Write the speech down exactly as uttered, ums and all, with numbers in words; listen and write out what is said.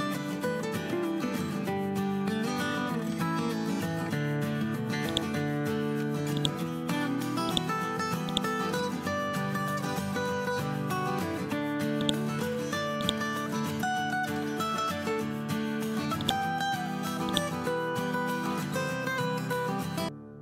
(no speech)